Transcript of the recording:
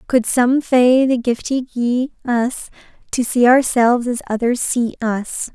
Could some fae the giftie gie us, to see ourselves as others see us?